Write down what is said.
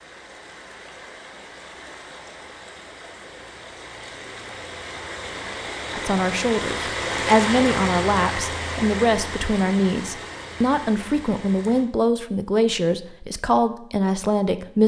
On our shoulders, as many on our laps, and the rest between our knees. Not unfrequent when the wind blows from the glaciers is called in Icelandic